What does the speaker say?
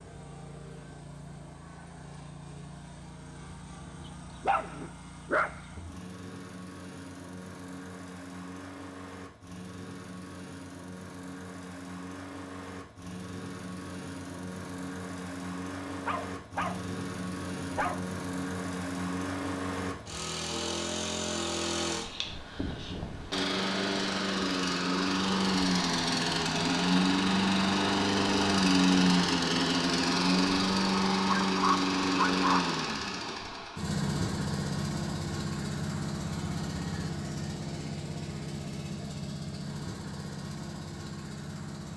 (no speech)